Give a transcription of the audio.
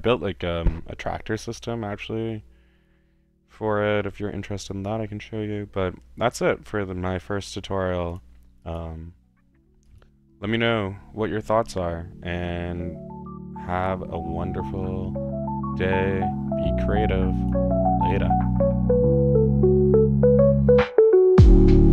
built like a tractor system actually for it. If you're interested in that, I can show you. But that's it for my first tutorial. Let me know what your thoughts are, and have a wonderful day. Be creative. Later.